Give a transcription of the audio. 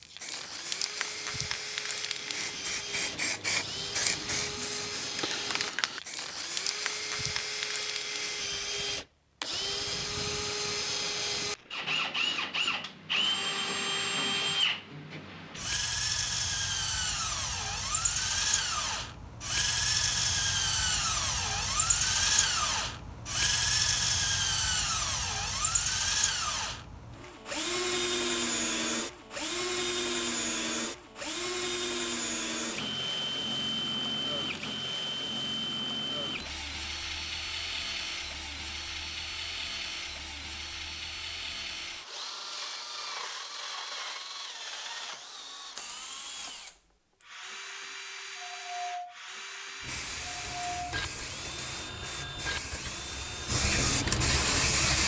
(no speech)